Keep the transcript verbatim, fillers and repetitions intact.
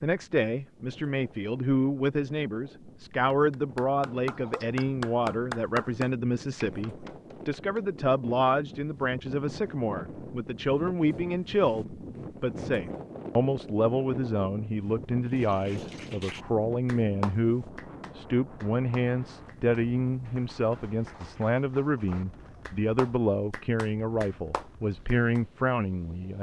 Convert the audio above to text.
The next day, Mister Mayfield, who, with his neighbors, scoured the broad lake of eddying water that represented the Mississippi, discovered the tub lodged in the branches of a sycamore, with the children weeping and chilled, but safe. Almost level with his own, he looked into the eyes of a crawling man who, stooped, one hand steadying himself against the slant of the ravine, the other below, carrying a rifle, was peering frowningly